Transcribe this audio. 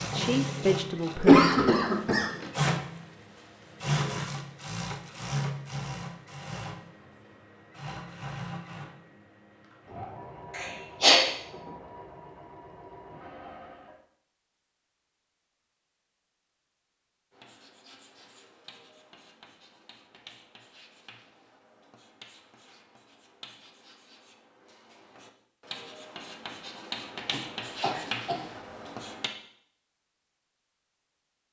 Chief vegetable person.